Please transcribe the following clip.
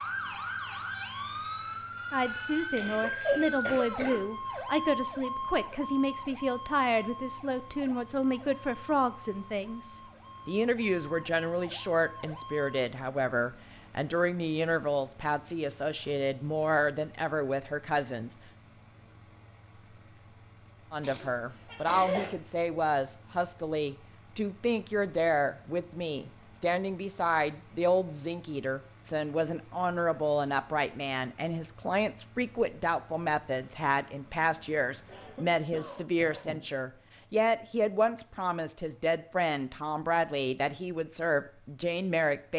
I'd Susan or Little Boy Blue. I go to sleep quick because he makes me feel tired with his slow tune what's only good for frogs and things. The interviews were generally short and spirited, however, and during the intervals, Patsy associated more than ever with her cousins. Fond of her, but all he could say was, huskily, "To think you're there with me, standing beside the old zinc eater." Was an honorable and upright man, and his client's frequent doubtful methods had, in past years, met his severe censure. Yet he had once promised his dead friend, Tom Bradley, that he would serve Jane Merrick